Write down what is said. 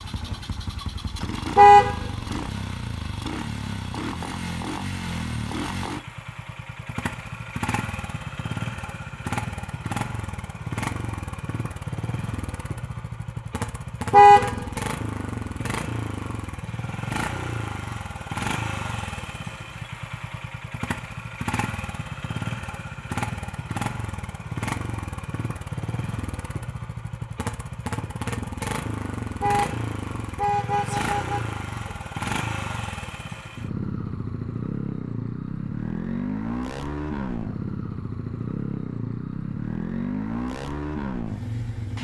(no speech)